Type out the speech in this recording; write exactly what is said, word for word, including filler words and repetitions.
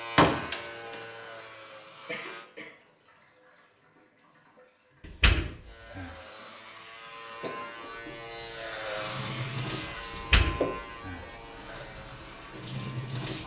(no speech)